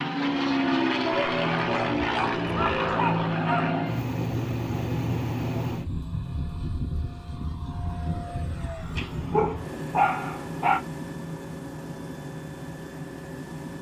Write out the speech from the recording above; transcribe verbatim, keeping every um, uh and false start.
(no speech)